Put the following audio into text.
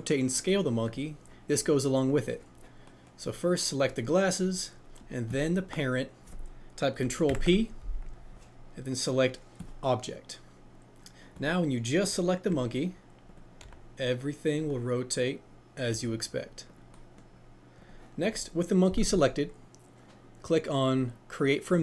rotate and scale the monkey, this goes along with it. So first select the glasses and then the parent, type Control P, and then select Object. Now when you just select the monkey, everything will rotate as you expect. Next, with the monkey selected, click on Create from